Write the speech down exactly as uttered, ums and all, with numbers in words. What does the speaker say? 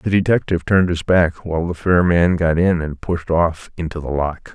The detective turned his back while the fair man got in and pushed off into the lock.